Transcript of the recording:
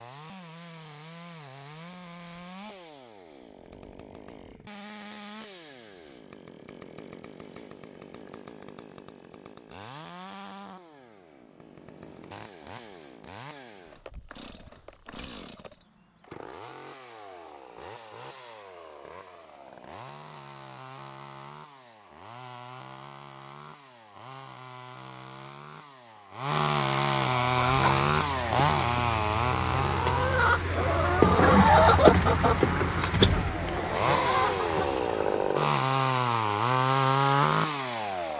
(no speech)